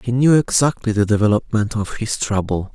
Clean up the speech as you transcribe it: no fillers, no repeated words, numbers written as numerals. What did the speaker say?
He knew exactly the development of his trouble.